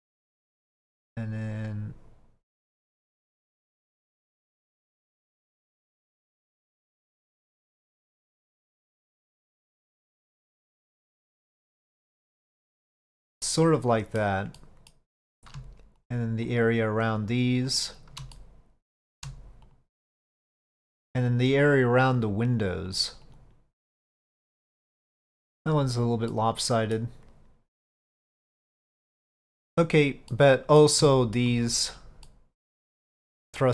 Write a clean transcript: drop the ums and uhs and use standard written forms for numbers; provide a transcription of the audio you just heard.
And then sort of like that. And then the area around these. And then the area around the windows. That one's a little bit lopsided. Okay, but also these